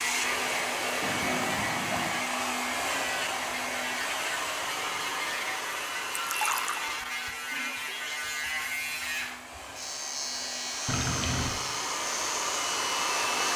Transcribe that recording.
(no speech)